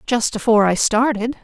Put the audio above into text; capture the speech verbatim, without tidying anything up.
just before I started.